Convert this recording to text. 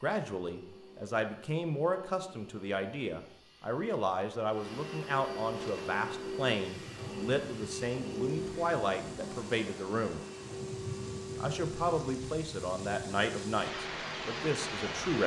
Gradually, as I became more accustomed to the idea, I realized that I was looking out onto a vast plain lit with the same gloomy twilight that pervaded the room. I should probably place it on that night of nights, but this is a true